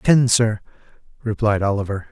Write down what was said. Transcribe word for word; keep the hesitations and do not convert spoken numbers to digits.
"Ten, sir," replied Oliver.